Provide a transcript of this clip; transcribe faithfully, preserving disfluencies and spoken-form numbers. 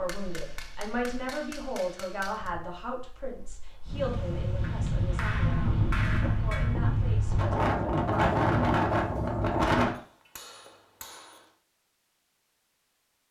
or wounded, and might never behold till Galahad the haut prince healed him in the crest of his hand, for in that place was never the blood.